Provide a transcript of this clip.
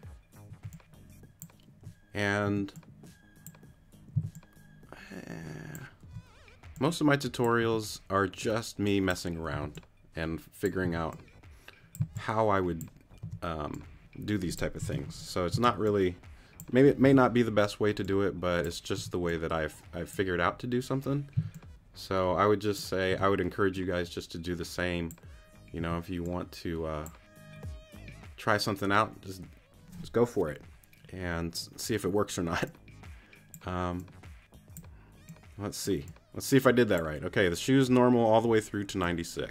And most of my tutorials are just me messing around and figuring out how I would do these type of things. So it's not really, maybe it may not be the best way to do it, but it's just the way that I've figured out to do something. So I would just say, I would encourage you guys just to do the same. You know, if you want to try something out, just go for it and see if it works or not. Let's see if I did that right. Okay, the shoe's normal all the way through to 96.